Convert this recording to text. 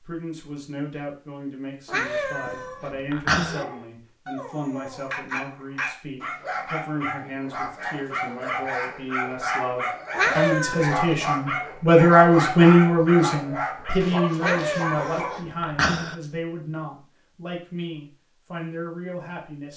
Prudence was no doubt going to make some reply, but I entered suddenly, and flung myself at Marguerite's feet, covering her hands with tears and my boy being less loved. Moment's hesitation, whether I was winning or losing, pitying those whom I left behind, because they would not, like me, find their real happiness